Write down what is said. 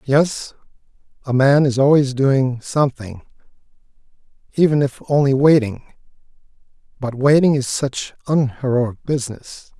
Yes, a man is always doing something, even if only waiting. But waiting is such unheroic business.